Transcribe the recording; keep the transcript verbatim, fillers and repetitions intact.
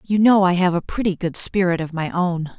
You know I have a pretty good spirit of my own.